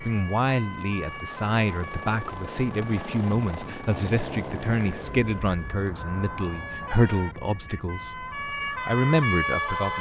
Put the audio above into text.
moving wildly at the side or at the back of the seat every few moments as the district attorney skidded round curves and literally hurdled obstacles. I remembered a forgotten